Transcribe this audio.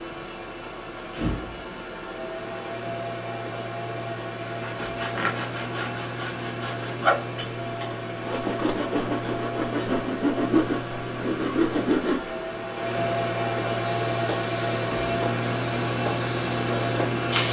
(no speech)